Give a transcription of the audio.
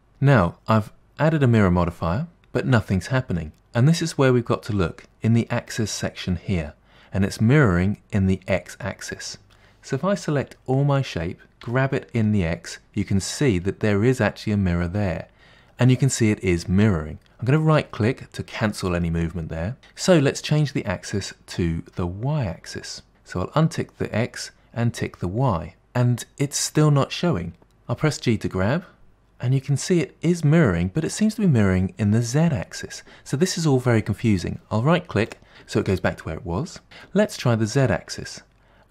Now, I've added a mirror modifier, but nothing's happening. And this is where we've got to look, in the axis section here. And it's mirroring in the x-axis. So if I select all my shape, grab it in the x, you can see that there is actually a mirror there. And you can see it is mirroring. I'm going to right click to cancel any movement there. So let's change the axis to the y-axis. So I'll untick the x and tick the y. And it's still not showing. I'll press G to grab. And you can see it is mirroring, but it seems to be mirroring in the z-axis. So this is all very confusing. I'll right click so it goes back to where it was. Let's try the z-axis.